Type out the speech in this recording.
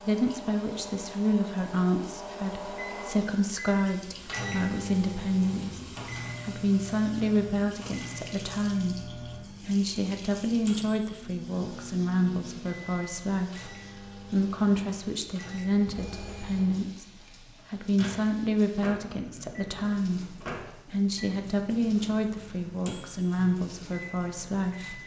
The limits by which this rule of her aunt's had circumscribed Margaret's independence had been silently rebelled against at the time, and she had doubly enjoyed the free walks and rambles of her forest life, and the contrast which they presented to dependence had been silently rebelled against at the time, and she had doubly enjoyed the free walks and rambles of her forest life,